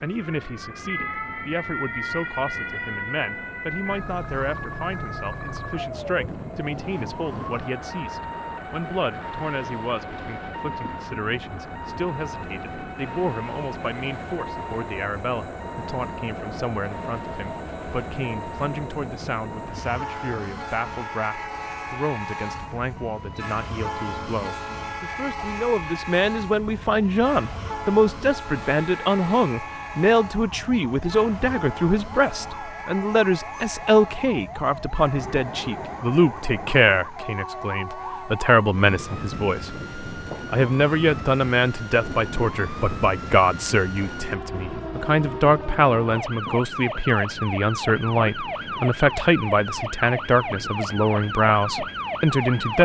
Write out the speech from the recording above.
And even if he succeeded, the effort would be so costly to him and men that he might not thereafter find himself in sufficient strength to maintain his hold of what he had seized. When Blood, torn as he was between conflicting considerations, still hesitated, they bore him almost by main force aboard the Arabella. The taunt came from somewhere in front of him, but Kane, plunging toward the sound with the savage fury of baffled wrath, roamed against a blank wall that did not yield to his blow. The first we know of this man is when we find Jean, the most desperate bandit unhung, nailed to a tree with his own dagger through his breast, and the letters SLK carved upon his dead cheek. "Leloup, take care," Kane exclaimed, a terrible menace in his voice. "I have never yet done a man to death by torture, but by God, sir, you tempt me." A kind of dark pallor lent him a ghostly appearance in the uncertain light, an effect heightened by the satanic darkness of his lowering brows. Entered into